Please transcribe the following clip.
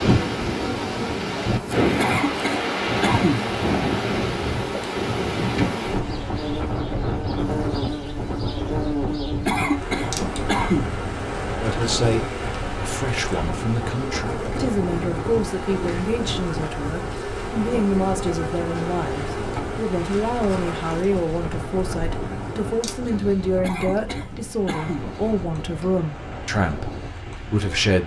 Let's say a fresh one from the country. It is a matter of course that people engaged in such work, being the masters of their own lives, would not allow any hurry or want of foresight to force them into enduring dirt, disorder, or want of room. Tramp would have shared